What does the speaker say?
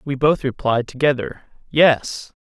We both replied together, "Yes."